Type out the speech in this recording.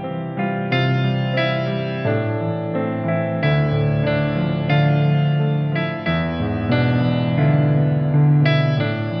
(no speech)